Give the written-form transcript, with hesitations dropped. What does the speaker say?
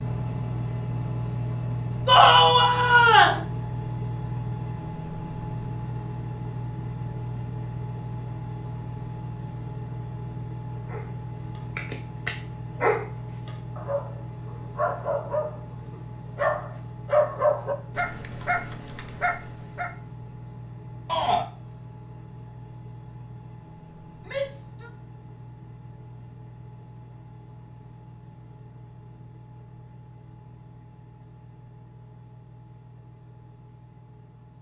Boa!